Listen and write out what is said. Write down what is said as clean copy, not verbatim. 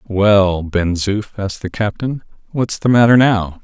"Well, Ben Zoof," asked the captain, "what's the matter now?"